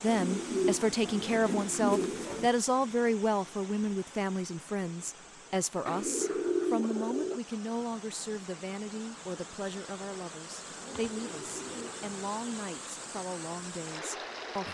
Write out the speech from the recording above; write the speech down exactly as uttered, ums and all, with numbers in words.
Then, as for taking care of oneself, that is all very well for women with families and friends. As for us, from the moment we can no longer serve the vanity or the pleasure of our lovers, they leave us, and long nights follow long days.